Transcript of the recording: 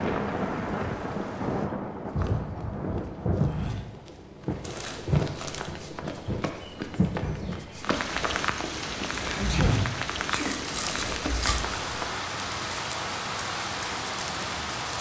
(no speech)